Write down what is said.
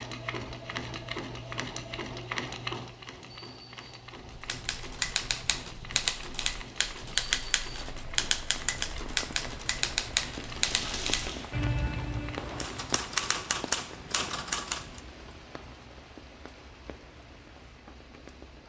(no speech)